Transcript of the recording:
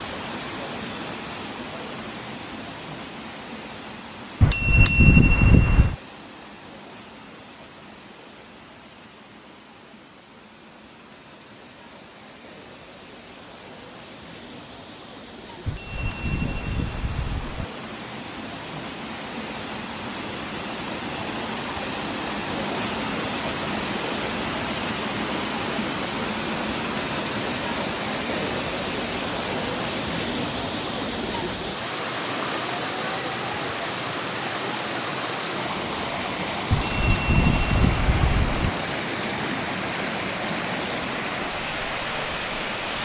(no speech)